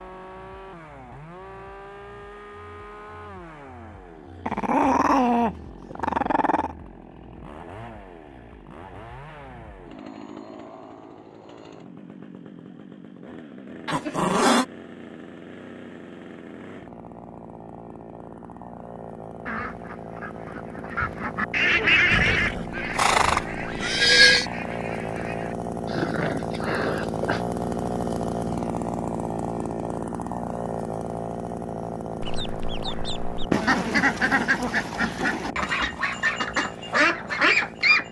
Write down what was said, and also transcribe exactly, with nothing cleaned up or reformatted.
(no speech)